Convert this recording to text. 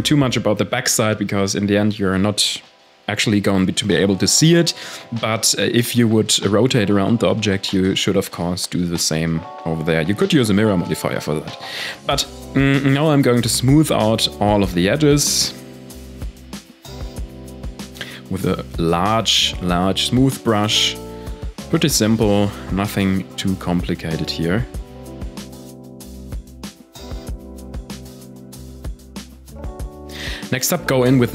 too much about the backside, because in the end you're not actually going to be able to see it, but if you would rotate around the object, you should of course do the same over there. You could use a mirror modifier for that. But now I'm going to smooth out all of the edges with a large smooth brush. Pretty simple, nothing too complicated here. Next up, go in with